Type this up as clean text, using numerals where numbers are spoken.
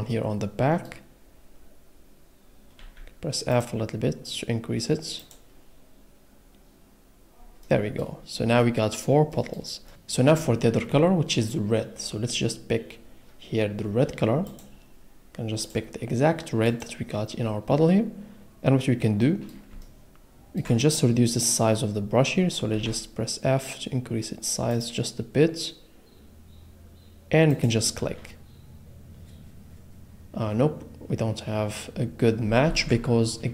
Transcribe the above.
here on the back. Press F a little bit to increase it. There we go. So now we got 4 petals. So now for the other color, which is the red. So let's just pick here the red color. And just pick the exact red that we got in our petal here. And what we can do, we can just reduce the size of the brush here. So let's just press F to increase its size just a bit. And we can just click. Nope, we don't have a good match because